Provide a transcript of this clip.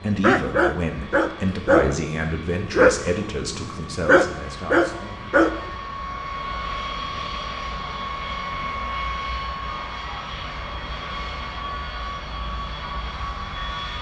and even when enterprising and adventurous editors took themselves in their stars.